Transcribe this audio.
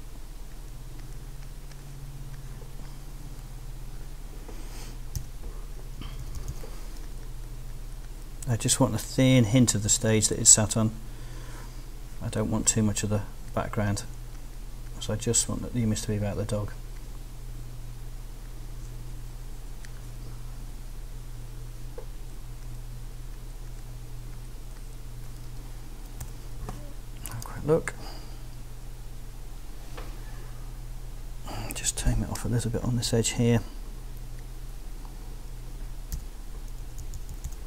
I just want a thin hint of the stage that it's sat on. I don't want too much of the background, so I just want the image to be about the dog. Look, just tame it off a little bit on this edge here.